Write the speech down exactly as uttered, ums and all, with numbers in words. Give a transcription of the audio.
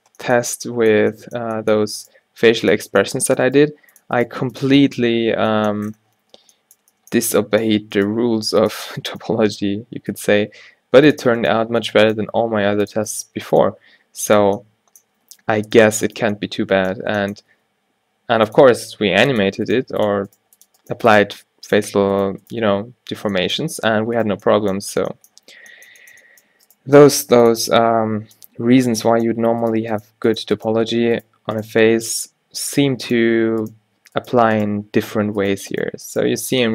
test with uh, those facial expressions that I did, I completely um, disobeyed the rules of topology, you could say, but it turned out much better than all my other tests before. So I guess it can't be too bad. And and of course we animated it or applied facial, you know, deformations, and we had no problems. So those those um, reasons why you'd normally have good topology on a face seem to apply in different ways here. So you see in